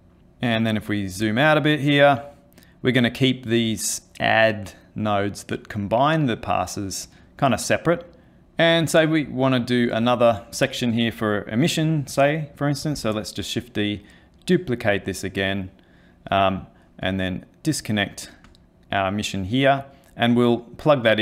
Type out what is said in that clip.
And then if we zoom out a bit here, we're going to keep these add nodes that combine the passes kind of separate. And say we want to do another section here for emission, say, for instance. So let's just Shift D, duplicate this again, and then disconnect our emission here, and we'll plug that in.